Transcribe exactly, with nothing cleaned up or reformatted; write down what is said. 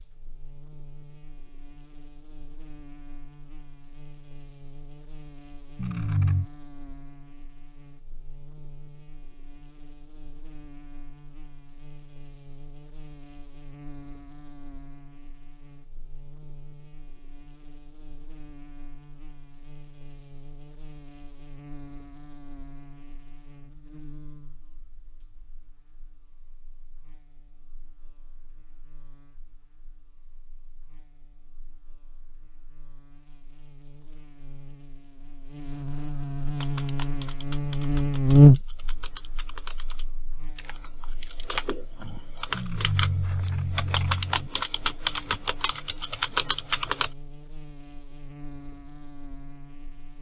(no speech)